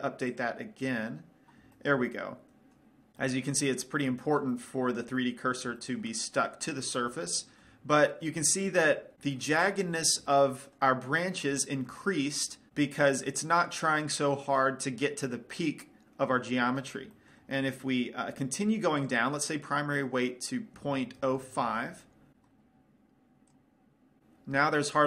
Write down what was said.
update that again. There we go. As you can see, it's pretty important for the 3D cursor to be stuck to the surface. But you can see that the jaggedness of our branches increased because it's not trying so hard to get to the peak of our geometry. And if we continue going down, let's say primary weight to 0.05. Now there's hardly